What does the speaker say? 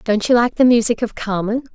Don't you like the music of Carmen?